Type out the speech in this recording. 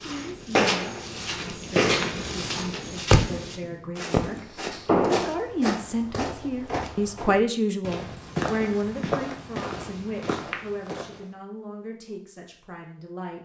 Yes, Mr. Mrs. said Bear, Great Mark. The guardian sent us here. He's quite as usual, wearing one of the furry frocks in which, however, she could no longer take such pride and delight.